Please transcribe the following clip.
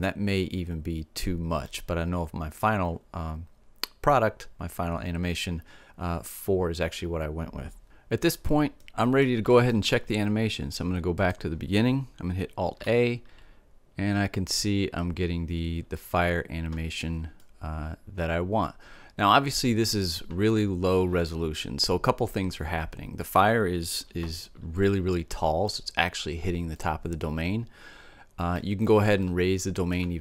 That may even be too much, but I know if my final product, my final animation, 4 is actually what I went with. At this point, I'm ready to go ahead and check the animation. So I'm going to go back to the beginning. I'm going to hit Alt-A, and I can see I'm getting the fire animation that I want. Now, obviously, this is really low resolution, so a couple things are happening. The fire is really, really tall, so it's actually hitting the top of the domain. You can go ahead and raise the domain